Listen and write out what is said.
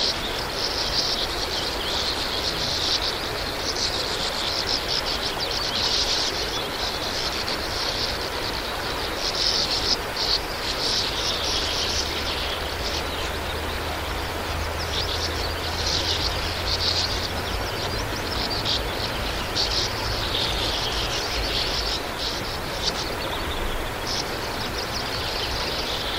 (no speech)